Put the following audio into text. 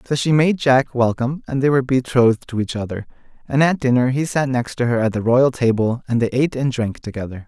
So she made Jack welcome, and they were betrothed to each other. And at dinner he sat next to her at the royal table, and they ate and drank together.